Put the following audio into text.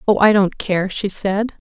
"Oh, I don't care," she said.